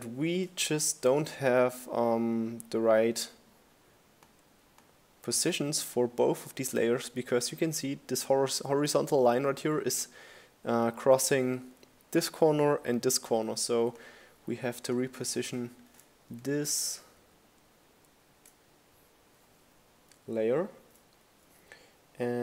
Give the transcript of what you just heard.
We just don't have the right positions for both of these layers, because you can see this horizontal line right here is crossing this corner and this corner, so we have to reposition this layer. And